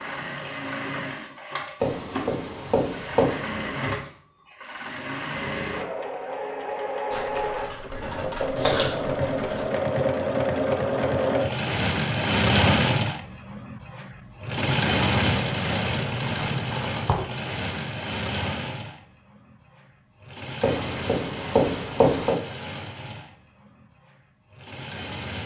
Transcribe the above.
(no speech)